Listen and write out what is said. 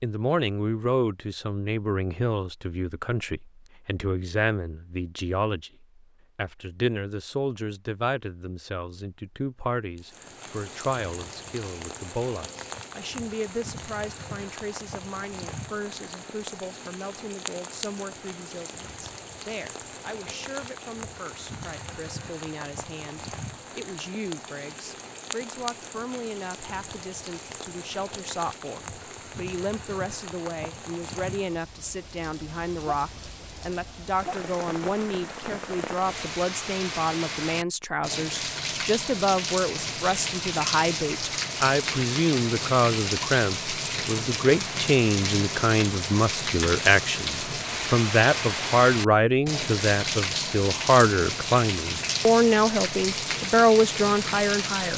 In the morning we rode to some neighbouring hills to view the country, and to examine the geology. After dinner the soldiers divided themselves into 2 parties for a trial of skill with the bolas. I shouldn't be a bit surprised to find traces of mining and furnaces and crucibles for melting the gold somewhere through these openings. There, I was sure of it from the first, cried Chris, holding out his hand. It was you, Briggs. Briggs walked firmly enough half the distance to the shelter sought for, but he limped the rest of the way and was ready enough to sit down behind the rock and let the doctor go on one knee to carefully draw up the blood-stained bottom of the man's trousers just above where it was thrust into the high bait. I presume the cause of the cramp was the great change in the kind of muscular action, from that of hard riding to that of still harder climbing. Thorn now helping, the barrel was drawn higher and higher.